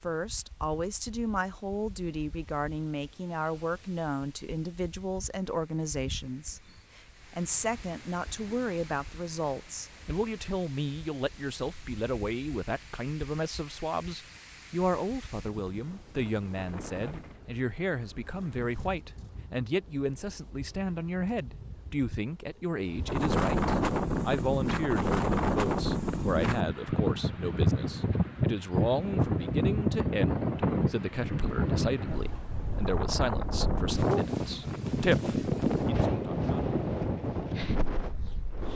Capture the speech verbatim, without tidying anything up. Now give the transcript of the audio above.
First, always to do my whole duty regarding making our work known to individuals and organizations. And second, not to worry about the results. And will you tell me you'll let yourself be led away with that kind of a mess of swabs? You are old, Father William, the young man said, and your hair has become very white, and yet you incessantly stand on your head. Do you think, at your age, it is right? I volunteered for one of the boats, where I had, of course, no business. It is wrong from beginning to end, said the caterpillar decidedly, and there was silence for some minutes. Tiff, he insisted on shouting.